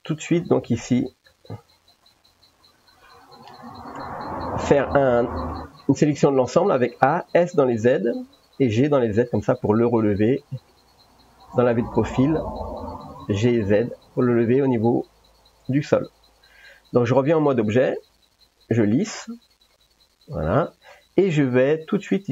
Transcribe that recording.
tout de suite, donc ici, faire une sélection de l'ensemble avec A, S dans les Z et G dans les Z, comme ça pour le relever dans la vue de profil, G et Z pour le lever au niveau du sol. Donc je reviens en mode objet, je lisse, voilà, et je vais tout de suite